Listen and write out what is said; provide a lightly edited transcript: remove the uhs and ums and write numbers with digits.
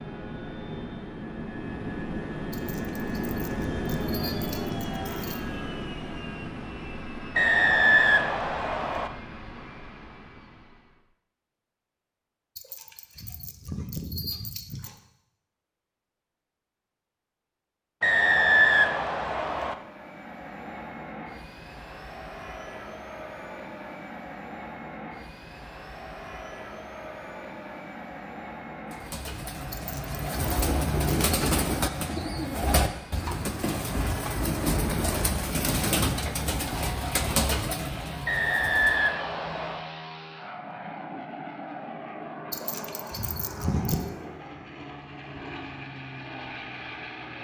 (no speech)